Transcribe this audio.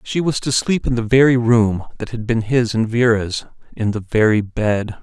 She was to sleep in the very room that had been his and Vera's, in the very bed.